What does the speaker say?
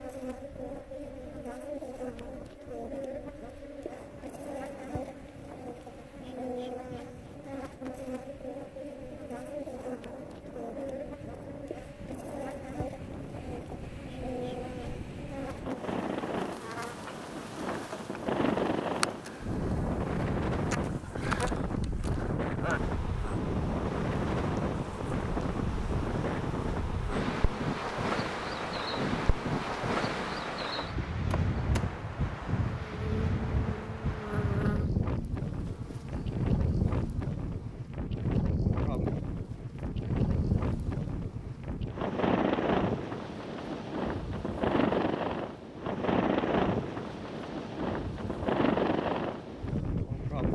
(no speech)